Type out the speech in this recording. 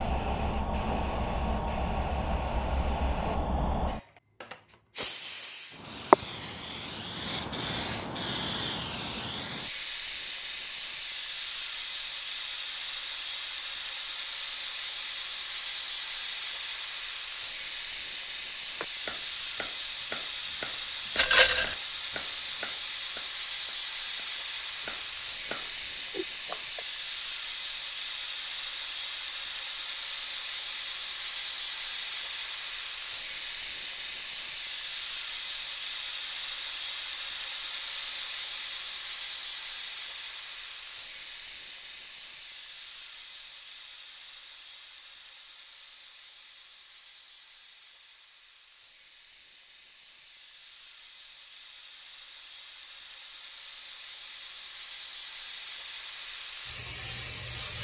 (no speech)